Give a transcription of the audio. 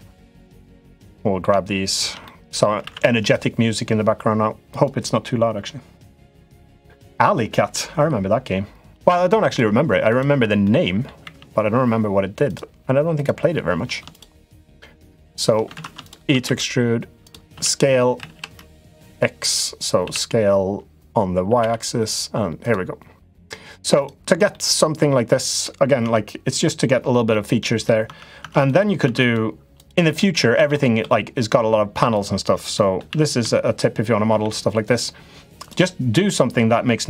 We'll grab these. Some energetic music in the background now. Hope it's not too loud, actually. Alley Cat. I remember that game. Well, I don't actually remember it. I remember the name, but I don't remember what it did. And I don't think I played it very much. So, E to extrude, scale X. So, scale on the Y-axis. And here we go. So, to get something like this, again, like, it's just to get a little bit of features there. And then you could do... In the future, everything like has got a lot of panels and stuff. So this is a tip if you want to model stuff like this. Just do something that makes